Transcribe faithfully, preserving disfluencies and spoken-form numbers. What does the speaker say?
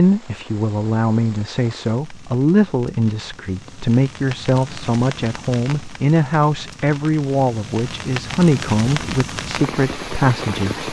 if you will allow me to say so, a little indiscreet to make yourself so much at home in a house every wall of which is honeycombed with secret passages.